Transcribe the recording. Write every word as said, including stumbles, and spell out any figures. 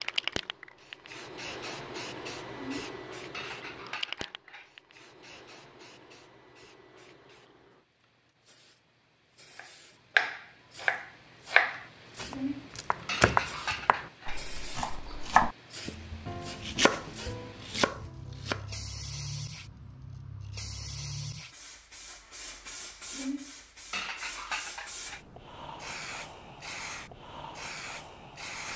(no speech)